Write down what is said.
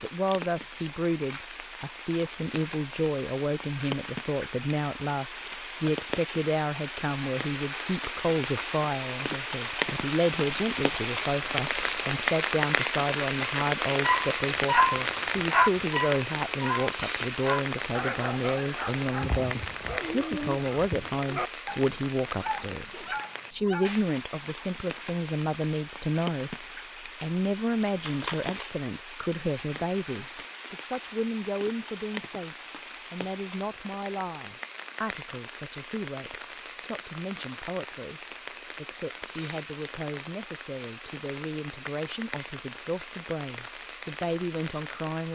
But while thus he brooded, a fierce and evil joy awoke in him at the thought that now at last the expected hour had come where he would heap coals of fire on her head. And he led her gently to the sofa and sat down beside her on the hard old slippery horsehair. He was cool to the very heart when he walked up to the door indicated by Mary and rang the bell. If Mrs. Homer was at home, would he walk upstairs? She was ignorant of the simplest things a mother needs to know, and never imagined her abstinence could hurt her baby. But such women go in for being saints, and that is not my line. Articles such as he wrote, not to mention poetry, except he had the repose necessary to the reintegration of his exhausted brain. The baby went on crying